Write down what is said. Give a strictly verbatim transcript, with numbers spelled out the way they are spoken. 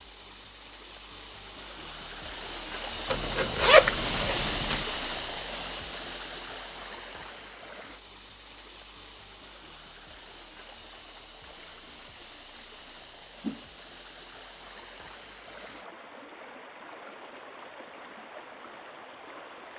(no speech)